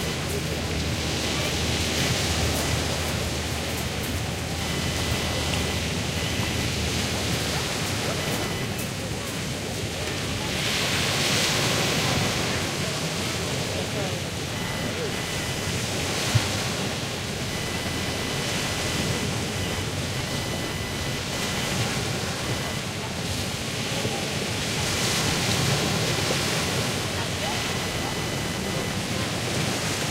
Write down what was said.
(no speech)